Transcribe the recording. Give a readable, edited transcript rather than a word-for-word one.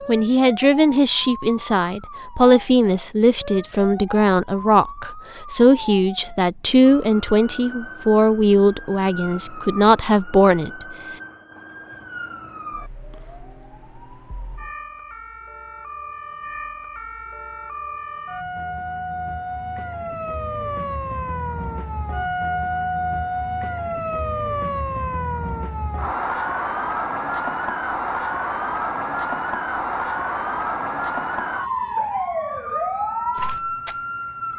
When he had driven his sheep inside, Polyphemus lifted from the ground a rock, so huge that 22 four-wheeled wagons could not have borne it.